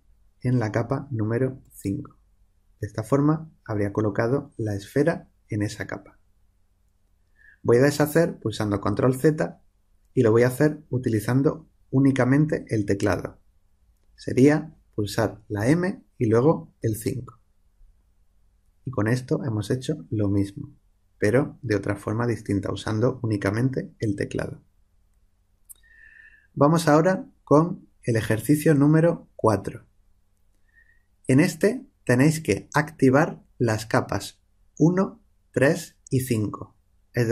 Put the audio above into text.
en la capa número 5. De esta forma habría colocado la esfera en esa capa. Voy a deshacer pulsando Control Z y lo voy a hacer utilizando únicamente el teclado. Sería pulsar la M y luego el 5. Y con esto hemos hecho lo mismo, pero de otra forma distinta, usando únicamente el teclado. Vamos ahora con el ejercicio número 4. En este tenéis que activar las capas 1, 3 y 5.